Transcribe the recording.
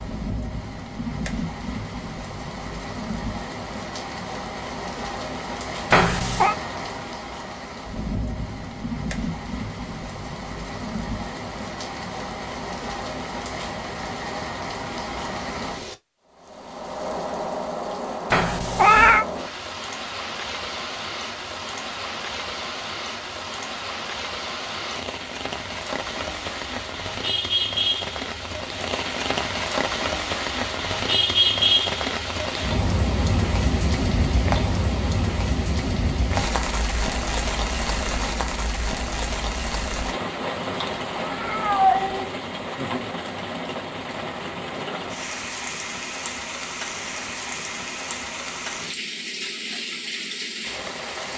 (no speech)